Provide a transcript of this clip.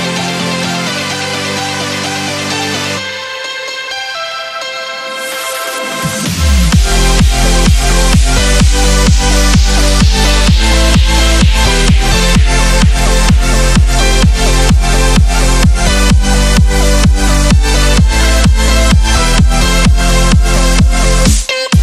(no speech)